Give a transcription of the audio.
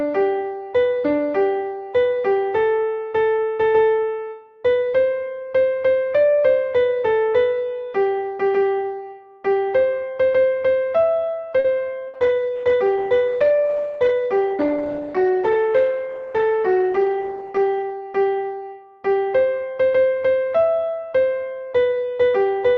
(no speech)